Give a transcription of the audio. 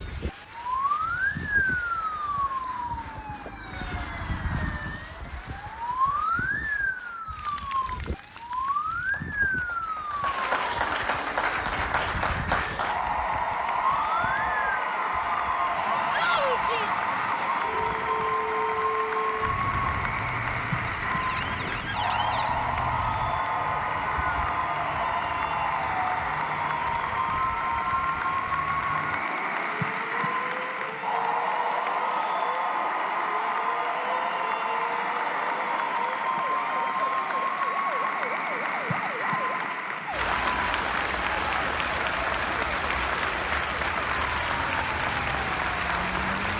(no speech)